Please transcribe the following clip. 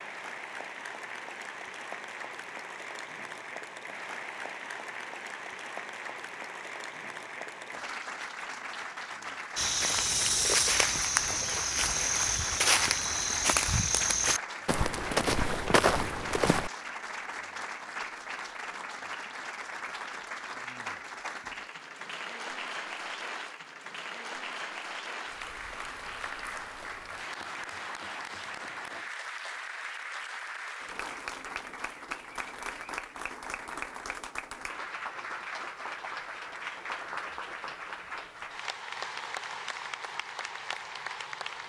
(no speech)